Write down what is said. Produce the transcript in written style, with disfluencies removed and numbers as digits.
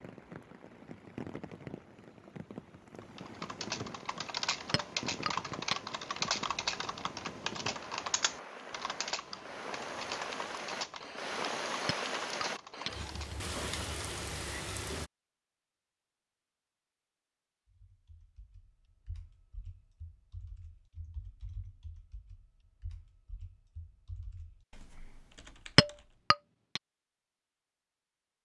(no speech)